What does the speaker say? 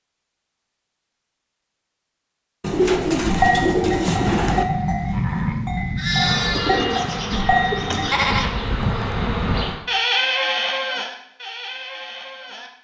(no speech)